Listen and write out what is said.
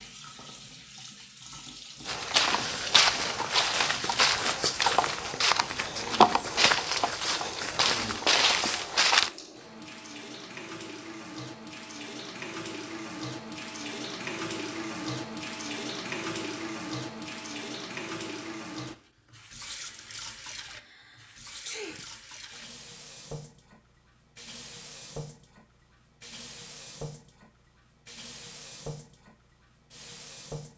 (no speech)